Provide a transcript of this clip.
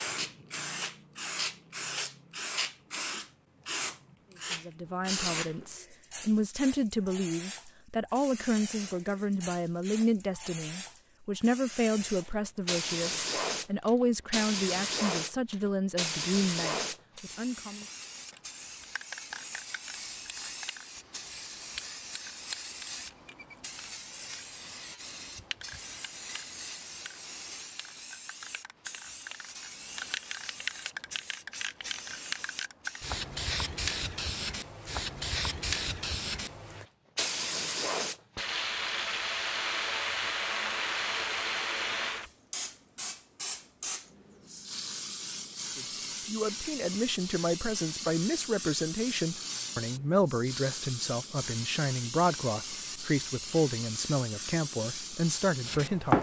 of divine providence, and was tempted to believe that all occurrences were governed by a malignant destiny, which never failed to oppress the virtuous, and always crowned the actions of such villains as the Green Knight with uncommon... You obtain admission to my presence by misrepresentation. Morning, Melbury dressed himself up in shining broadcloth, creased with folding and smelling of camphor, and started for Hintock.